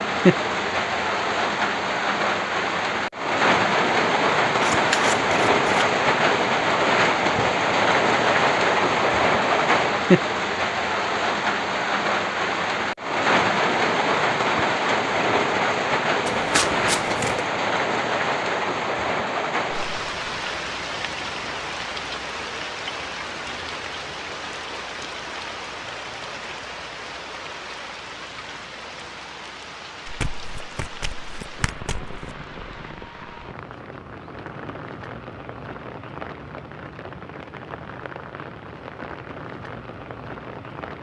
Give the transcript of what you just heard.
(no speech)